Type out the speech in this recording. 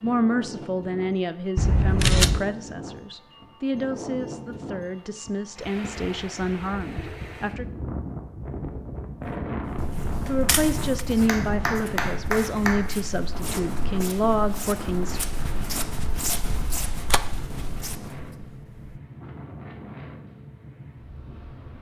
More merciful than any of his ephemeral predecessors, Theodosius III dismissed Anastasius unharmed, to replace Justinian by Philippicus was only to substitute King Log for King